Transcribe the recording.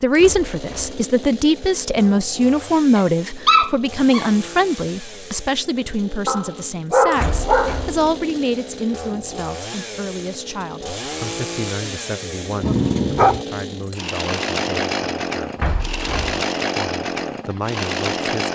The reason for this is that the deepest and most uniform motive for becoming unfriendly, especially between persons of the same sex, has already made its influence felt in earliest childhood. From 59 to 71, $25 million in the minor works his